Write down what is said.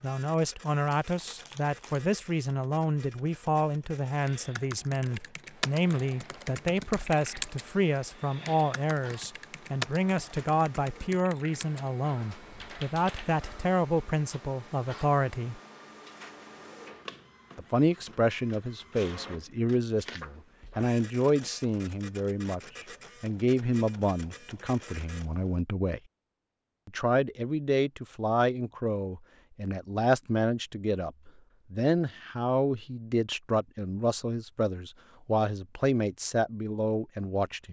Thou knowest, Honoratus, that for this reason alone did we fall into the hands of these men, namely, that they professed to free us from all errors, and bring us to God by pure reason alone, without that terrible principle of authority." The funny expression of his face was irresistible, and I enjoyed seeing him very much, and gave him a bun to comfort him when I went away. He tried every day to fly and crow, and at last managed to get up. Then how he did strut and rustle his feathers, while his playmates sat below and watched him!